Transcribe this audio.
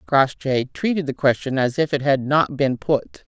Crossjay treated the question as if it had not been put.